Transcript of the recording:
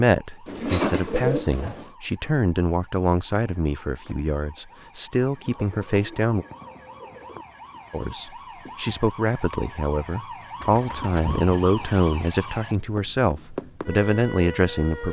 met. Instead of passing, she turned and walked alongside of me for a few yards, still keeping her face downwards. She spoke rapidly, however, all the time in a low tone as if talking to herself, but evidently addressing the